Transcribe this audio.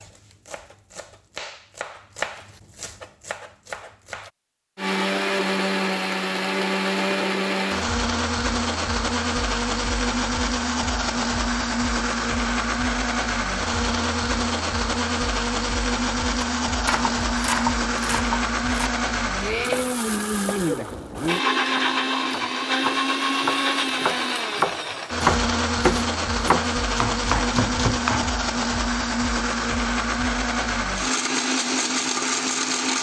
(no speech)